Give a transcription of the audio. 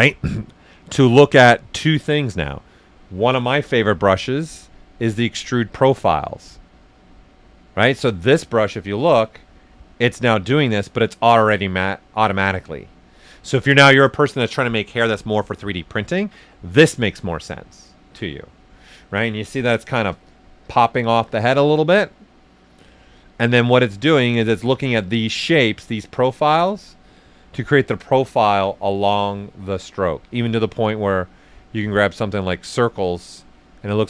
right? To look at two things now. One of my favorite brushes is the Extrude Profiles, right? So this brush, if you look, it's now doing this, but it's already matte automatically. So if you're a person that's trying to make hair that's more for 3D printing, this makes more sense to you, right? And you see that it's kind of popping off the head a little bit. And then what it's doing is it's looking at these shapes, these profiles, to create the profile along the stroke, even to the point where you can grab something like circles and it looks